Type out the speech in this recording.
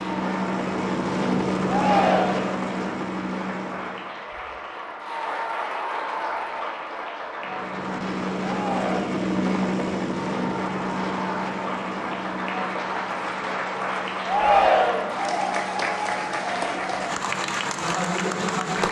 (no speech)